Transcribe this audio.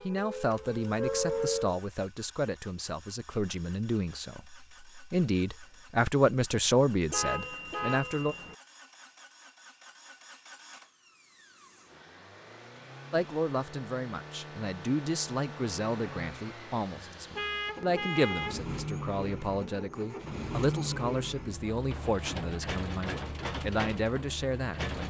He now felt that he might accept the stall without discredit to himself as a clergyman in doing so. Indeed, after what Mr. Sorby had said, and after like Lord Lufton very much, and I do dislike Griselda Grantley almost as much. But I can give them, said Mr. Crawley apologetically. A little scholarship is the only fortune that has come in my way, and I endeavoured to share that.